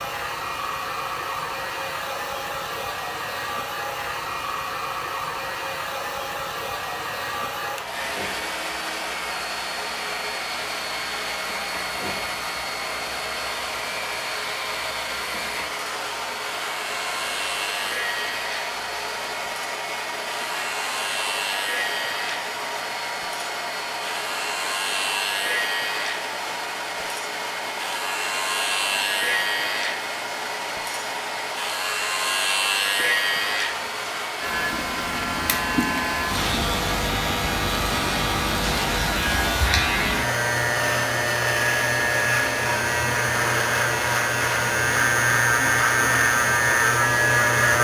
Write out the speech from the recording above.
(no speech)